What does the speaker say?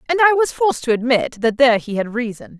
and I was forced to admit that there he had reason.